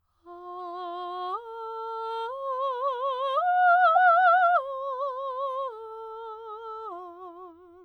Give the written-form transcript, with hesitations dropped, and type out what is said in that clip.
(no speech)